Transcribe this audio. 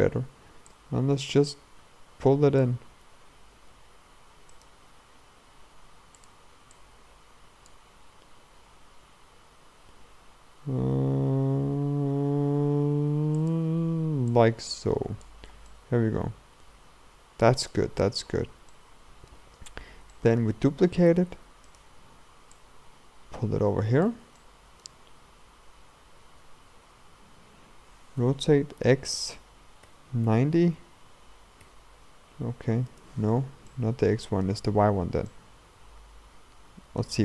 better. And let's just pull it in. Like so. Here we go. That's good, that's good. Then we duplicate it, pull it over here, rotate X 90. Okay, no, not the X one, it's the Y one then. Let's see.